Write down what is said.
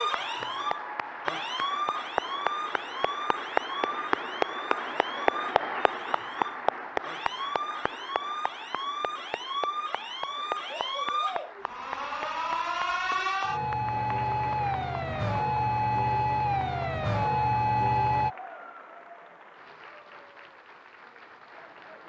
(no speech)